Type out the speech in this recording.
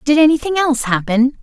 Did anything else happen?